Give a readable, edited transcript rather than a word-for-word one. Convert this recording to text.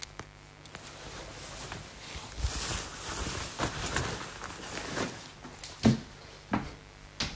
(no speech)